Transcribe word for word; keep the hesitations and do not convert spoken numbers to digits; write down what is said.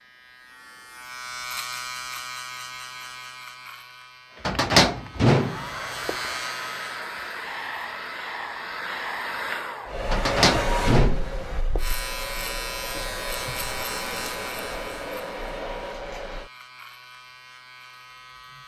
(no speech)